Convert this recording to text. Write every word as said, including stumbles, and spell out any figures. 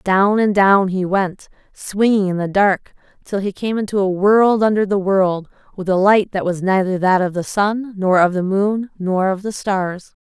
Down and down he went, swinging in the dark, till he came into a world under the world, with a light that was neither that of the sun, nor of the moon, nor of the stars.